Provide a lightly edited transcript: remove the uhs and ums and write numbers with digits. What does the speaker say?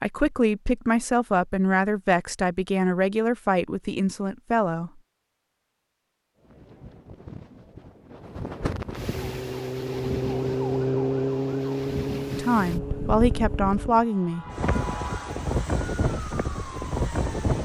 I quickly picked myself up, and rather vexed, I began a regular fight with the insolent fellow. While he kept on flogging me.